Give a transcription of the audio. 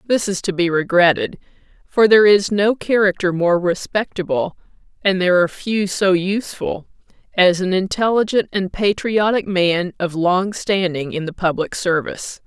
This is to be regretted, for there is no character more respectable, and there are few so useful, as an intelligent and patriotic man of long standing in the public service.